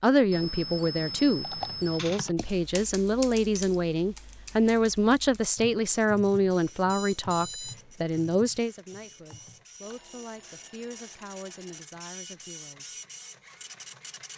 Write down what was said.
Other young people were there too, nobles and pages and little ladies in waiting, and there was much of the stately ceremonial and flowery talk that in those days of knighthood clothed alike the fears of cowards and the desires of heroes.